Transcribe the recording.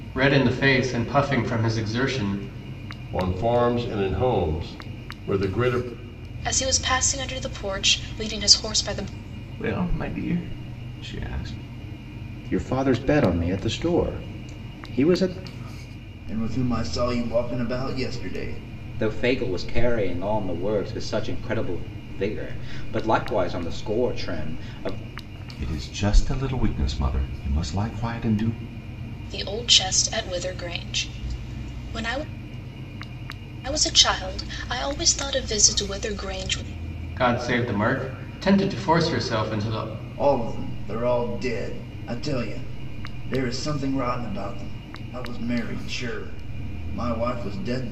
red in the face and puffing from his exertion. On farms and in homes, where the grit of... As he was passing under the porch, leading his horse by the... Well, my dear, she asked. Your father's bet on me at the store. He was at... And with whom I saw you walking about yesterday. Though Fagel was carrying on the works with such incredible vigor, but likewise on the score trim of... It is just a little weakness, Mother. You must lie quiet and do... The old chest at Wither Grange. When I was a child, I always thought a visit to Wither Grange would... God save the mark. Tempted to force herself into the... All of them. They're all dead. I tell you, there is something rotten about them. I was married, sure. My wife was dead